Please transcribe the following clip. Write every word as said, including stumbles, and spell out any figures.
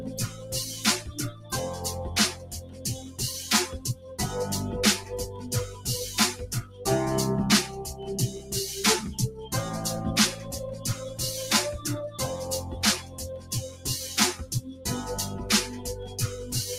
(no speech)